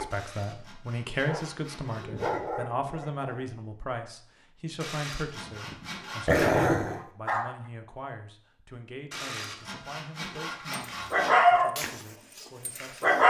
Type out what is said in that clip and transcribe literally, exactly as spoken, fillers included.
expects that, when he carries his goods to market and offers them at a reasonable price, he shall find purchasers, and shall be able, by the money he acquires, to engage others to supply him with those commodities which are requisite for his subsistence.